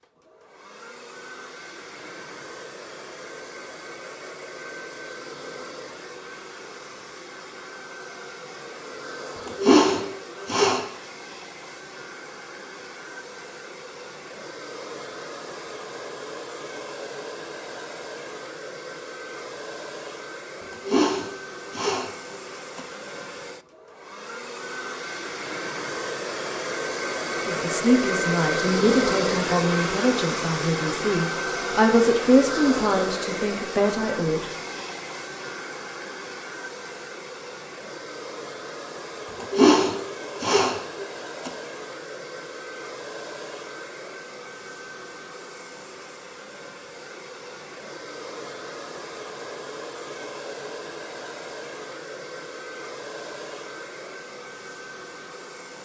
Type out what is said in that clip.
Sleepless night and meditating on the intelligence I had received, I was at first inclined to think that I ought.